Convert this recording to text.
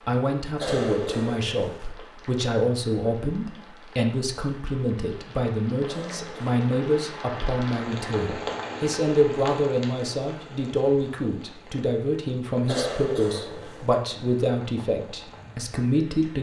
I went afterward to my shop, which I also opened, and was complimented by the merchants, my neighbors, upon my return. His younger brother and myself did all we could to divert him from his purpose, but without effect. As committed